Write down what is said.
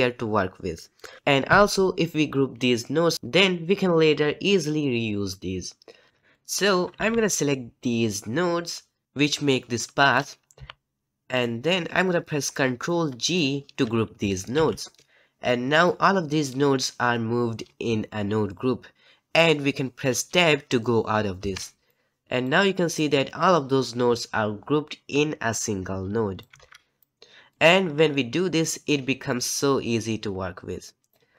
to work with. And also if we group these nodes, then we can later easily reuse these. So I'm gonna select these nodes which make this path, and then I'm gonna press Ctrl G to group these nodes. And now all of these nodes are moved in a node group, and we can press Tab to go out of this. And now you can see that all of those nodes are grouped in a single node. And when we do this, it becomes so easy to work with.